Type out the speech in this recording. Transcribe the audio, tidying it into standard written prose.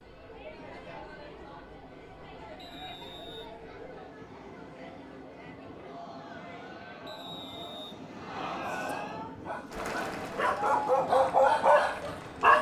(no speech)